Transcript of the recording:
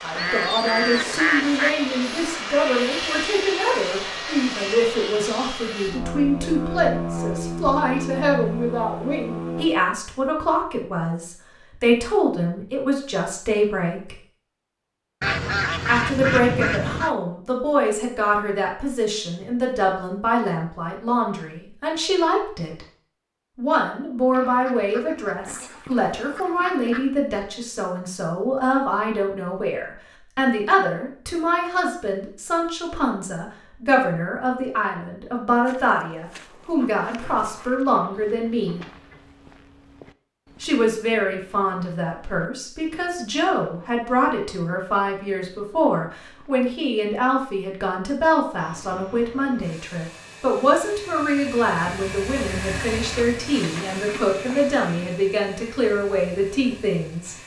I thought I'd have seen the rain in this government would take another, even if it was offered me between two plates as fly to heaven without wing. He asked what o'clock it was. They told him it was just daybreak. After the break-up at home, the boys had got her that position in the Dublin by Lamplight laundry, and she liked it. One bore by way of address, letter for my lady the Duchess so-and-so of I don't know where, and the other to my husband Sancho Panza, governor of the island of Barataria, whom God prosper longer than me. She was very fond of that purse because Joe had brought it to her 5 years before, when he and Alfie had gone to Belfast on a Whit Monday trip. But wasn't Maria glad when the women had finished their tea and the cook and the dummy had begun to clear away the tea things?